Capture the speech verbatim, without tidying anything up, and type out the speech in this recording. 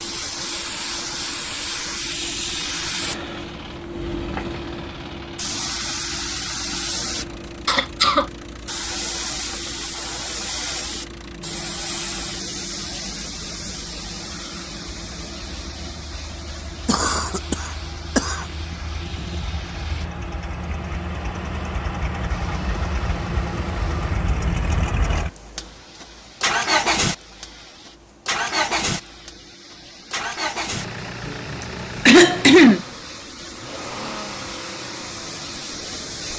(no speech)